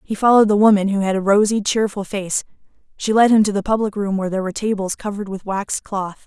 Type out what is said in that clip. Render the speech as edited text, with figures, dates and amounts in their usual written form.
He followed the woman who had a rosy, cheerful face. She led him to the public room where there were tables covered with waxed cloth.